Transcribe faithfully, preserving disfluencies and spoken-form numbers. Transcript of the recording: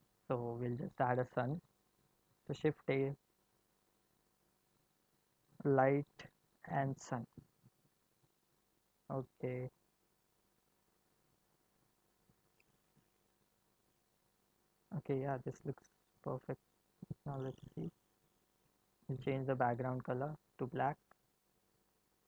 So we'll just add a sun. So shift A, light and sun. Okay. Okay, yeah, this looks perfect. Now let's see. We'll change the background color to black.